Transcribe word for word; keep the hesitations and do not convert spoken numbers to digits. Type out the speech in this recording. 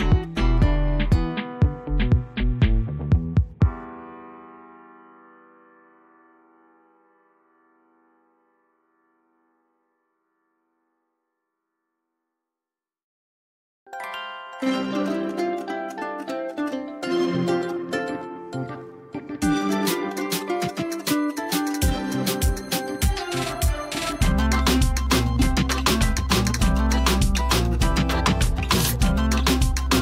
(no speech)